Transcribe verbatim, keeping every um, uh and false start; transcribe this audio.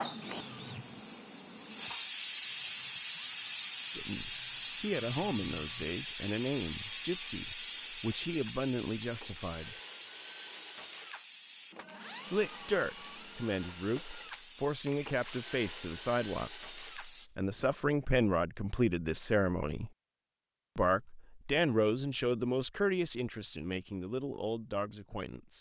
He had a home in those days and a name, Gypsy, which he abundantly justified. "Lick dirt," commanded Roop, forcing the captive face to the sidewalk, and the suffering Penrod completed this ceremony. Bark, Dan rose and showed the most courteous interest in making the little old dog's acquaintance.